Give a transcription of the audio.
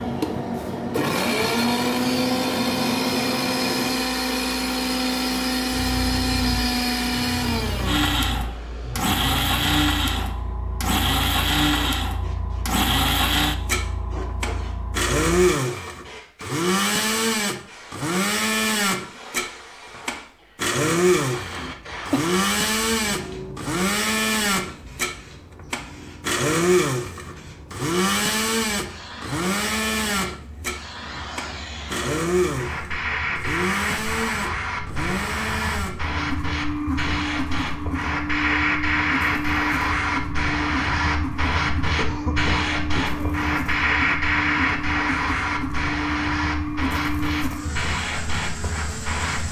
(no speech)